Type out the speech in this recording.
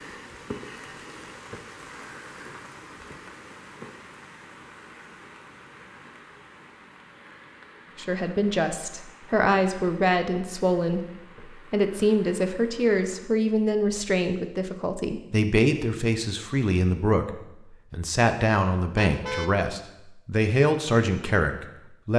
Had been just. Her eyes were red and swollen, and it seemed as if her tears were even then restrained with difficulty. They bathed their faces freely in the brook, and sat down on the bank to rest. They hailed Sergeant Carrick,